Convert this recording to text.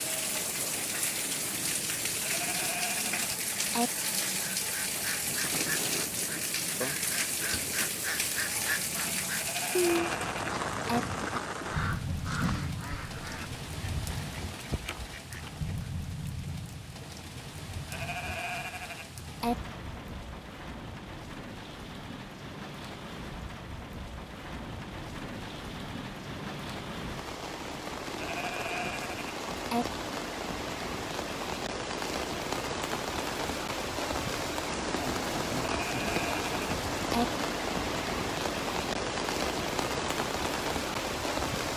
(no speech)